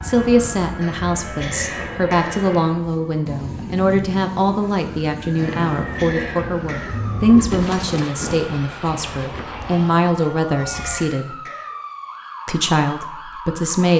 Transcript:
Sylvia sat in the houseplace, her back to the long, low window, in order to have all the light the afternoon hour afforded for her work. Things were much in this state when the frost broke, and milder weather succeeded. To child, but dismayed